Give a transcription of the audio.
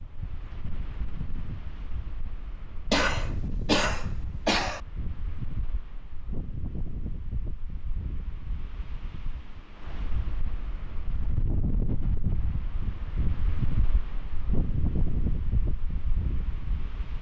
(no speech)